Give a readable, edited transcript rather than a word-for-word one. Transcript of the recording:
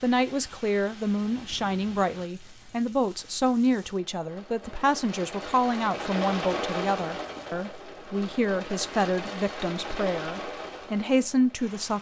The night was clear, the moon shining brightly, and the boats so near to each other that the passengers were calling out from one boat to the other, "We hear his fettered victim's prayer," and hastened to the succor.